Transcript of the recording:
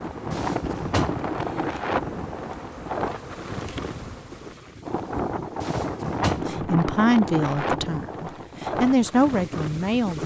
in Pineville at the time. And there's no regular mail